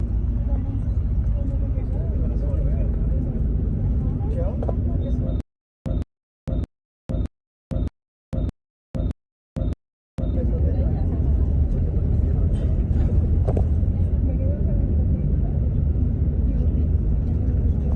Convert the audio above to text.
(no speech)